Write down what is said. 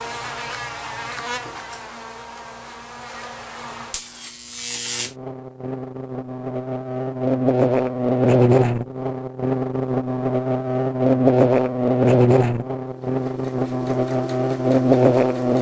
(no speech)